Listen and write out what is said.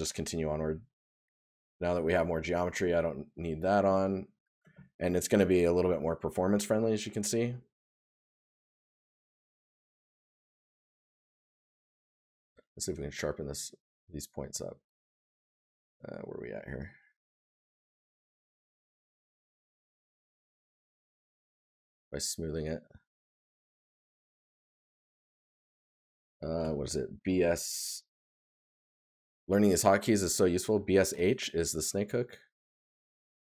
just continue onward. Now that we have more geometry, I don't need that on. And it's going to be a little bit more performance friendly, as you can see. Let's see if we can sharpen these points up. Where are we at here? By smoothing it. What is it? BS. Learning these hotkeys is so useful. BSH is the snake hook.